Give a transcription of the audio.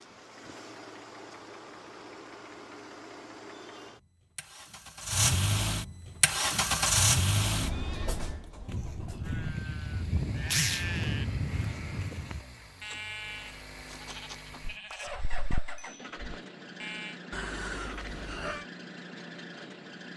(no speech)